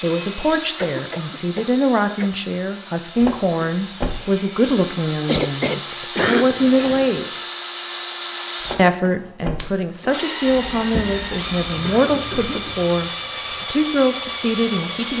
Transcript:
There was a porch there, and seated in a rocking chair, husking corn, was a good-looking young man. Or was he middle-aged? Effort, and putting such a seal upon their lips as never mortals could before, the two girls succeeded in keeping